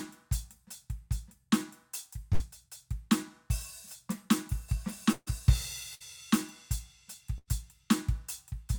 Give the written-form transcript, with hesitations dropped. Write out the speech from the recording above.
(no speech)